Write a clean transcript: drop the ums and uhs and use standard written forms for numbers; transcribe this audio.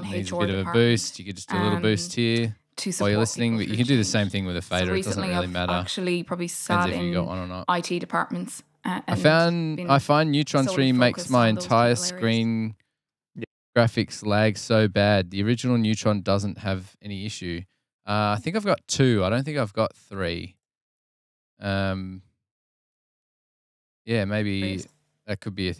needs a bit of a boost. You could just do a little boost here while you're listening, but you can do the same thing with a fader. It doesn't really matter. Actually, probably sat in IT departments. I find Neutron Stream makes my entire screen graphics lag so bad. The original Neutron doesn't have any issue. I think I've got 2. I don't think I've got 3. Yeah, maybe that could be a thing.